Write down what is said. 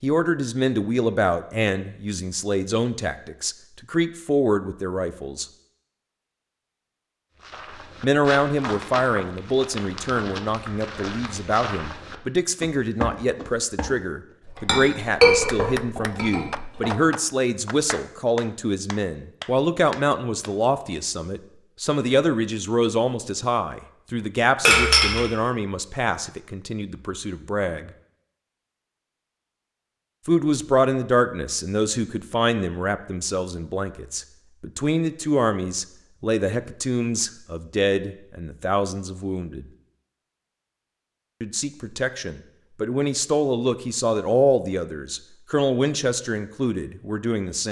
He ordered his men to wheel about and, using Slade's own tactics, to creep forward with their rifles. Men around him were firing, and the bullets in return were knocking up the leaves about him, but Dick's finger did not yet press the trigger. The great hat was still hidden from view, but he heard Slade's whistle calling to his men. While Lookout Mountain was the loftiest summit, some of the other ridges rose almost as high, through the gaps of which the Northern Army must pass if it continued the pursuit of Bragg. Food was brought in the darkness, and those who could find them wrapped themselves in blankets. Between the two armies lay the hecatombs of dead and the thousands of wounded. He should seek protection, but when he stole a look, he saw that all the others, Colonel Winchester included, were doing the same.